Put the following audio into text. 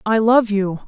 I love you.